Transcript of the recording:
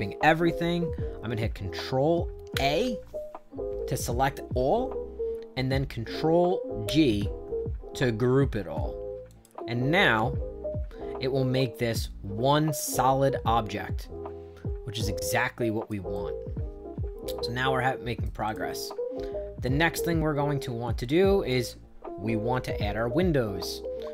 selecting everything. I'm gonna hit Control A to select all, and then Control G to group it all. And now it will make this one solid object, which is exactly what we want. So now we're making progress. The next thing we're going to want to do is we want to add our windows.